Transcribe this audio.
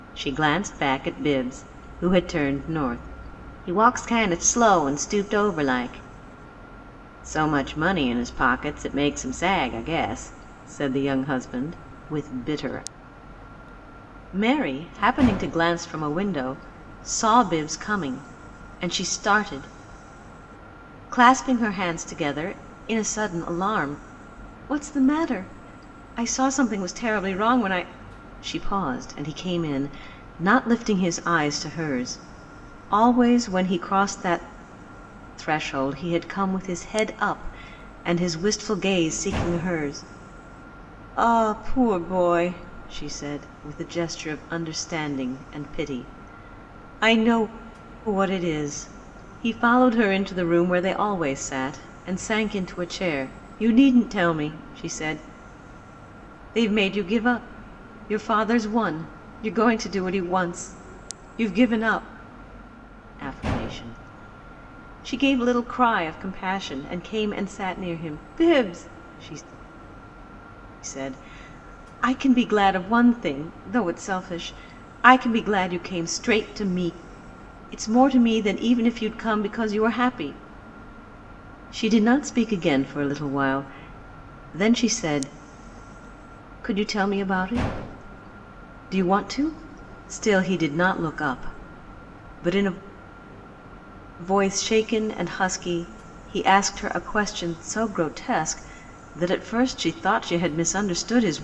She glanced back at Bibbs, who had turned north. "He walks kind of slow and stooped over like." "So much money in his pockets it makes him sag, I guess," said the young husband, with bitter. Mary, happening to glance from a window, saw Bibbs coming, and she started, clasping her hands together in a sudden alarm. "What's the matter? I saw something was terribly wrong when I—" She paused, and he came in, not lifting his eyes to hers. Always when he crossed that threshold he had come with his head up and his wistful gaze seeking hers. "Ah, poor boy," she said, with a gesture of understanding and pity. "I know what it is." He followed her into the room where they always sat, and sank into a chair. "You needn't tell me," she said. "They've made you give up. Your father's won. You're going to do what he wants. You've given up." Affirmation. She gave a little cry of compassion and came and sat near him. "Bibbs," she said, "I can be glad of one thing, though it's selfish. I can be glad you came straight to me. It's more to me than even if you'd come because you were happy." She did not speak again for a little while. Then she said, "Could you tell me about it? Do you want to?" Still he did not look up, but in a voice shaken and husky he asked her a question so grotesque that at first she thought she had misunderstood his